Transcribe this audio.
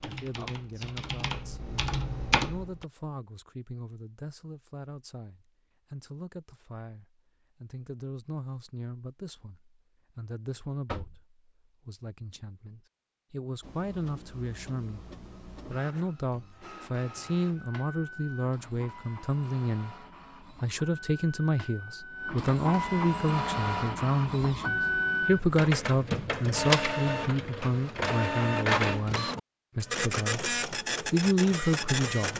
Theo began getting up rockets. I know that the fog was creeping over the desolate flat outside, and to look at the fire and think that there was no house near but this one, and that this one a boat, was like enchantment. It was quiet enough to reassure me, but I have no doubt if I had seen a moderately large wave come tumbling in, I should have taken to my heels, with an awful recollection of the drowned Galatians. Here Pagadi stopped and softly beat upon my hand a little while. Mr. Pagadi, did you leave her pretty dull?